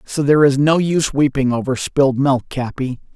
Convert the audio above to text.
so there is no use weeping over spilled milk, Cappy.